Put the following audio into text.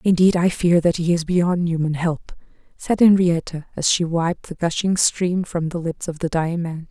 "Indeed, I fear that he is beyond human help," said Henrietta as she wiped the gushing stream from the lips of the dying man.